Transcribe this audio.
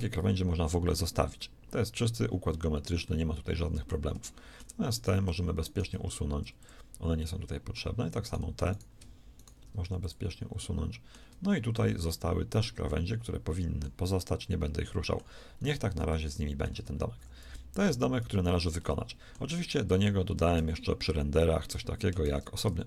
Takie krawędzie można w ogóle zostawić. To jest czysty układ geometryczny, nie ma tutaj żadnych problemów. Natomiast te możemy bezpiecznie usunąć. One nie są tutaj potrzebne. I tak samo te można bezpiecznie usunąć. No i tutaj zostały też krawędzie, które powinny pozostać, nie będę ich ruszał. Niech tak na razie z nimi będzie ten domek. To jest domek, który należy wykonać. Oczywiście do niego dodałem jeszcze przy renderach coś takiego jak osobny